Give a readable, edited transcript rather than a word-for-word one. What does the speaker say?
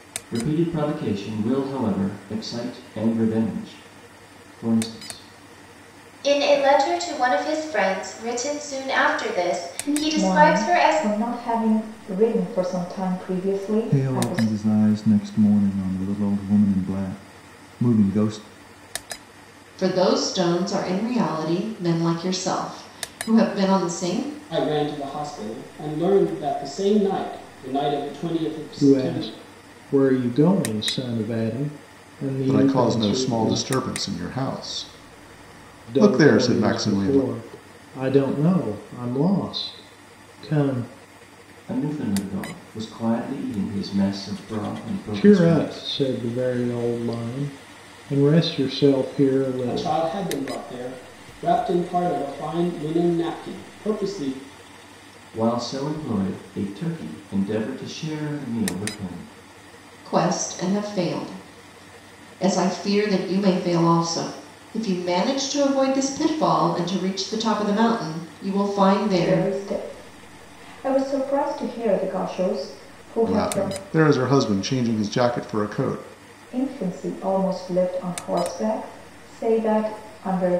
Repeated provocation will, however, excite and revenge. For instance, in a letter to one of his friends, written soon after this, he describes her as not having written for some time previously. Hale opened his eyes next morning on the little old woman in black, moving ghost. For those stones are in reality men like yourself, who have been on the scene. I ran to the hospital and learned that the same night, the night of the 20th of September. Where are you going, son of Adam? But I caused no small disturbance in your house. Look there, said Maximilian. I don't know. I'm lost. Come. A Newfoundland dog was quietly eating his mess of broth and broken Cheer up, said the very old lion, and rest yourself here a little. A child had been brought there, wrapped in part of a fine linen napkin, purposely. While so employed, a turkey endeavored to share the meal with him. Quest and have failed, as I fear that you may fail also. If you manage to avoid this pitfall and to reach the top of the mountain, you will find there... I was surprised to hear the Gauchos, who laughing. There is her husband changing his jacket for a coat. Infancy almost lived on horseback, say that under